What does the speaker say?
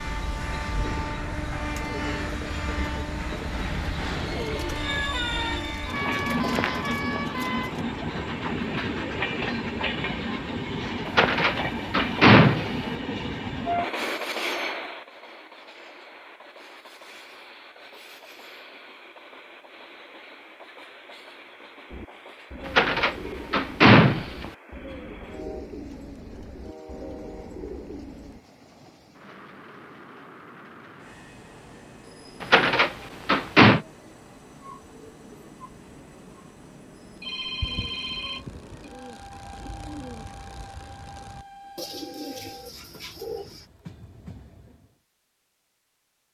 (no speech)